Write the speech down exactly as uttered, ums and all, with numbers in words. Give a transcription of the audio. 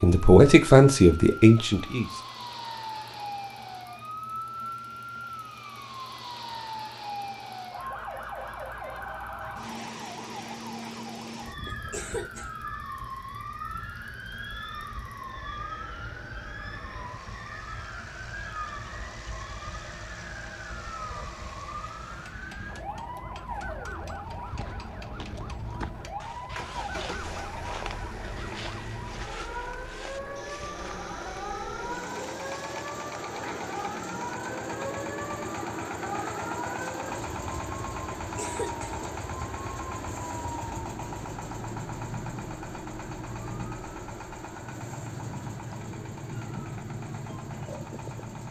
in the poetic fancy of the ancient East.